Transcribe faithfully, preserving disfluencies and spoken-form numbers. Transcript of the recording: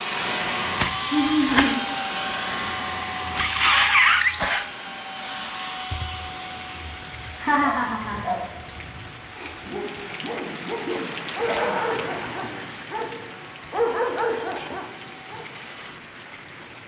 (no speech)